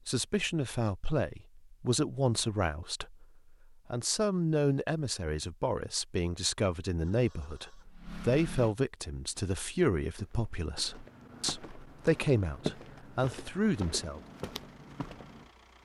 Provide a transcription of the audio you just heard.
Suspicion of foul play was at once aroused, and some known emissaries of Boris being discovered in the neighbourhood, they fell victims to the fury of the populace. They came out and threw themselves